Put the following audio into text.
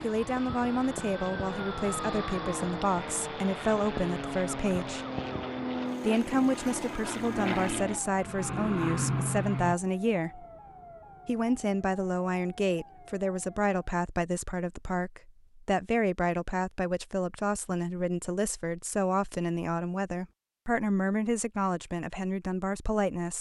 He laid down the volume on the table while he replaced other papers in the box, and it fell open at the first page. The income which Mr. Percival Dunbar set aside for his own use was $7,000 a year. He went in by the low iron gate, for there was a bridle path by this part of the park, that very bridle path by which Philip Jocelyn had ridden to Lisford so often in the autumn weather. The partner murmured his acknowledgment of Henry Dunbar's politeness,